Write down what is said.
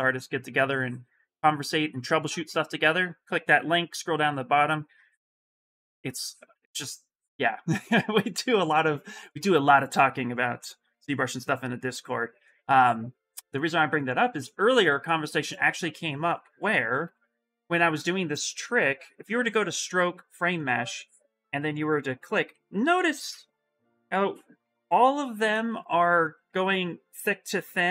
artists get together and conversate and troubleshoot stuff together. Click that link, scroll down the bottom. It's just, yeah, we do a lot of talking about ZBrush and stuff in the Discord. The reason I bring that up is earlier a conversation actually came up where when I was doing this trick, if you were to go to stroke frame mesh and then you were to click, notice how all of them are going thick to thin.